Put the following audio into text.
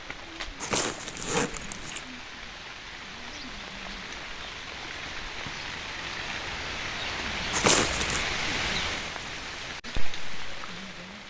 (no speech)